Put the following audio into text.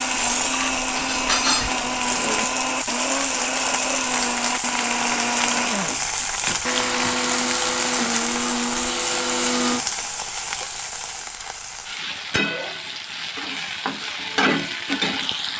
(no speech)